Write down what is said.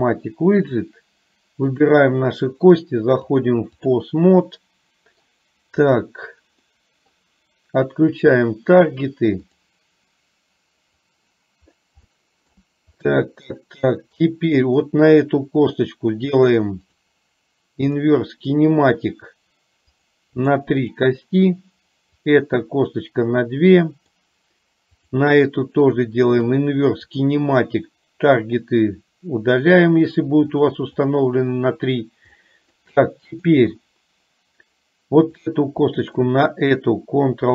Automatic Widget. Выбираем наши кости, заходим в Pose Mode. Так, отключаем таргеты. Так. Теперь вот на эту косточку делаем Inverse Kinematic на 3 кости. Эта косточка на 2. На эту тоже делаем Inverse Kinematic. Таргеты удаляем, если будет у вас установлены на 3. Так, теперь вот эту косточку на эту Ctrl